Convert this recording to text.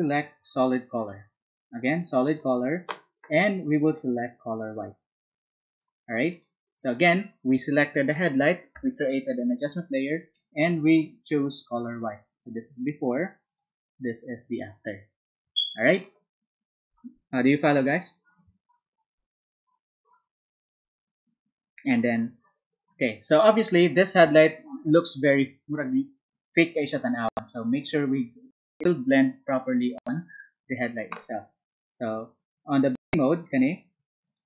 select solid color. Again, solid color, and we will select color white. Alright, so again, we selected the headlight, we created an adjustment layer, and we chose color white. So this is before, this is the after. Alright, do you follow, guys? And then, okay, so obviously this headlight looks very fake kay siya tanaw. So make sure we will blend properly on the headlight itself. So on the blend mode, kani,